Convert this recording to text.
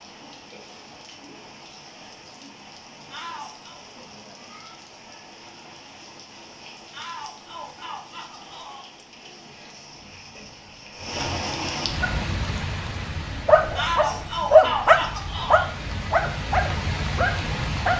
(no speech)